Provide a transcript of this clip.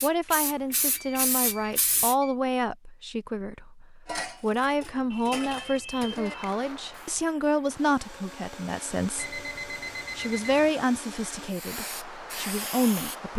What if I had insisted on my right all the way up? She quivered. Would I have come home that first time from college? This young girl was not a coquette in that sense. She was very unsophisticated. She was only a